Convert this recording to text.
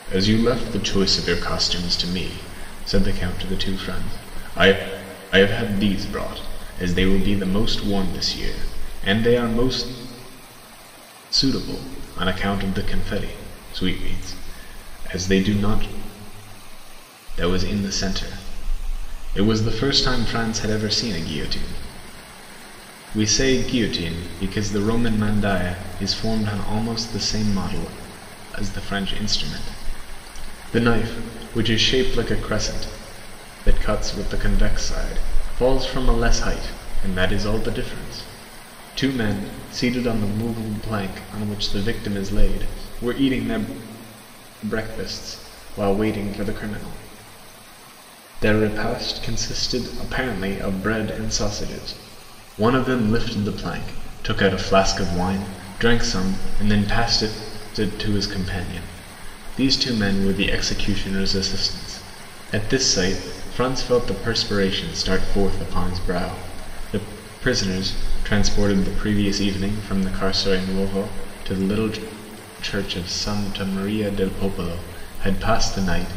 "As you left the choice of your costumes to me," said the Count to the two friends, I have had these brought, as they will be the most worn this year, and they are most suitable on account of the confetti sweetmeats, as they do not that was in the center. It was the first time France had ever seen a guillotine. We say guillotine because the Roman mandaille is formed on almost the same model as the French instrument. The knife, which is shaped like a crescent, that cuts with the convex side, falls from a less height, and that is all the difference. Two men, seated on the movable plank on which the victim is laid, were eating their breakfasts while waiting for the criminal. Their repast consisted apparently of bread and sausages. One of them lifted the plank, took out a flask of wine, drank some, and then passed it to his companion. These two men were the executioner's assistants. At this sight, Franz felt the perspiration start forth upon his brow. The prisoners, transported the previous evening from the Carcere Nuovo to the little church of Santa Maria del Popolo, had passed the night